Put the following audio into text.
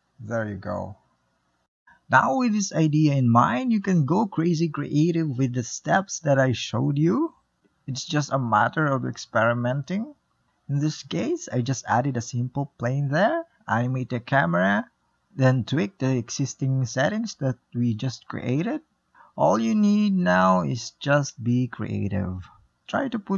There you go. Now with this idea in mind, you can go crazy creative with the steps that I showed you. It's just a matter of experimenting. In this case, I just added a simple plane there, animate the camera, then tweak the existing settings that we just created. All you need now is just be creative. Try to put